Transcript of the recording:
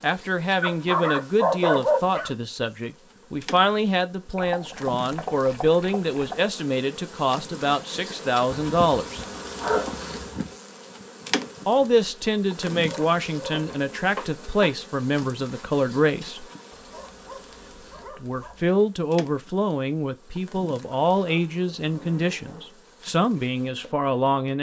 After having given a good deal of thought to the subject, we finally had the plans drawn for a building that was estimated to cost about $6,000. All this tended to make Washington an attractive place for members of the colored race. We're filled to overflowing with people of all ages and conditions, some being as far along in